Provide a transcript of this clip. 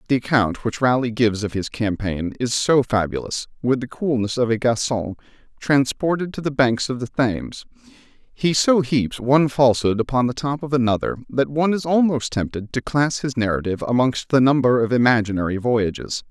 The account which Raleigh gives of his campaign is so fabulous, with the coolness of a Gascon transported to the banks of the Thames. He so heaps one falsehood upon the top of another that one is almost tempted to class his narrative amongst the number of imaginary voyages.